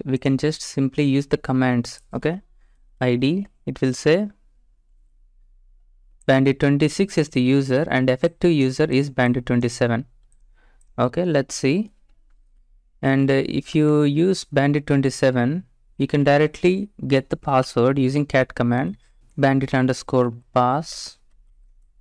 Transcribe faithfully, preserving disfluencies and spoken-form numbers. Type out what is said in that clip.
we can just simply use the commands. Okay, I D, it will say bandit twenty-six is the user and effective user is bandit twenty-seven. Okay, let's see. And uh, if you use bandit twenty-seven, you can directly get the password using cat command, bandit underscore pass